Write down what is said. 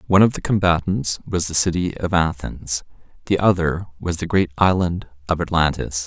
One of the combatants was the city of Athens. The other was the great island of Atlantis.